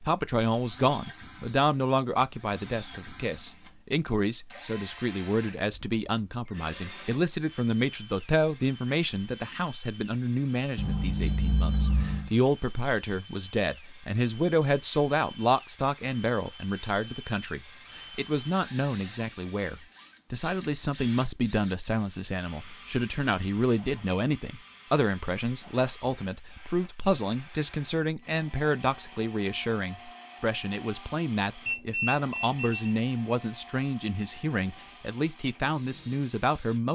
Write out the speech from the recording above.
Papatron was gone. Madame no longer occupied the desk of the caisse. Inquiries, so discreetly worded as to be uncompromising, elicited from the maître d'hôtel the information that the house had been under new management these 18 months. The old proprietor was dead, and his widow had sold out lock, stock, and barrel, and retired to the country. It was not known exactly where. Decidedly something must be done to silence this animal, should it turn out he really did know anything. Other impressions, less ultimate, proved puzzling, disconcerting, and paradoxically reassuring. It was plain that, if Madame Omber's name wasn't strange in his hearing, at least he found this news about her most